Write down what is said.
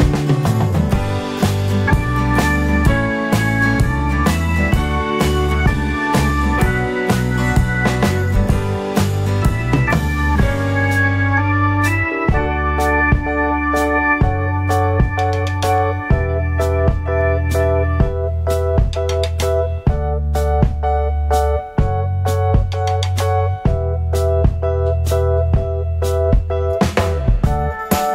(no speech)